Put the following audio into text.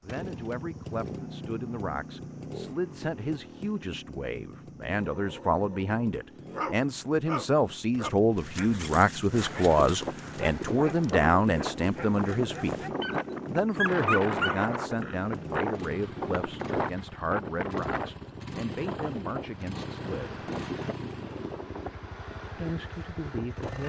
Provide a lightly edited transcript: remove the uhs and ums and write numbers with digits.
Then into every cleft that stood in the rocks, Slid sent his hugest wave, and others followed behind it. And Slid himself seized hold of huge rocks with his claws, and tore them down and stamped them under his feet. Then from their hills the gods sent down a great array of cliffs against hard red rocks, and bade them march against Slid. I ask you to believe that